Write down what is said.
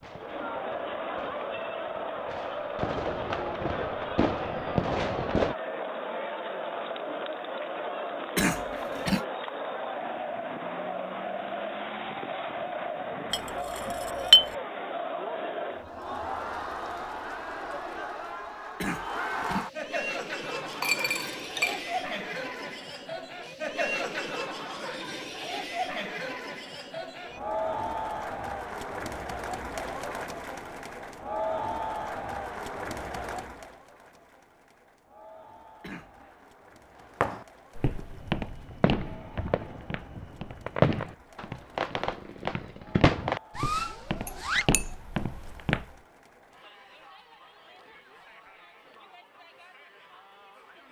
(no speech)